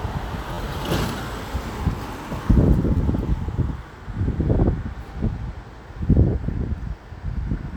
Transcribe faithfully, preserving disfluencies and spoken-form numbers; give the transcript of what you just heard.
(no speech)